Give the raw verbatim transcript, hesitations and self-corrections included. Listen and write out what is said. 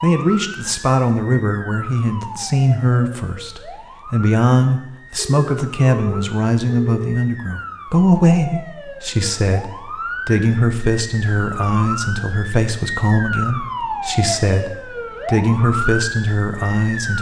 They had reached the spot on the river where he had seen her first, and beyond, the smoke of the cabin was rising above the undergrowth. "Go away," she said, digging her fist into her eyes until her face was calm again. She said, digging her fist into her eyes until